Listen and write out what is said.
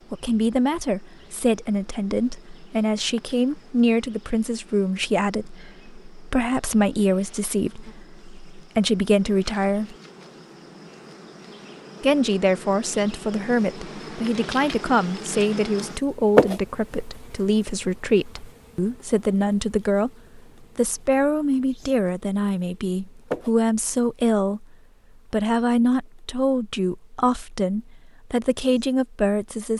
"What can be the matter?" said an attendant, and as she came near to the prince's room, she added, "Perhaps my ear was deceived," and she began to retire. Genji therefore sent for the hermit, but he declined to come, saying that he was too old and decrepit to leave his retreat. Said the nun to the girl, "The sparrow may be dearer than I may be, who am so ill, but have I not told you often that the caging of birds is a